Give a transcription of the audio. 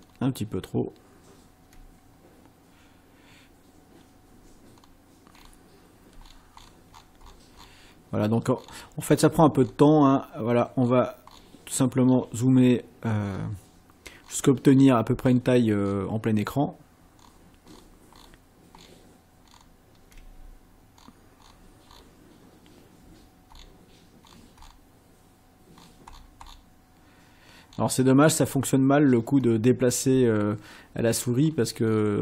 Un petit peu trop. Voilà, donc en fait ça prend un peu de temps, hein. Voilà, on va tout simplement zoomer jusqu'à obtenir à peu près une taille en plein écran. Alors c'est dommage, ça fonctionne mal le coup de déplacer à la souris parce que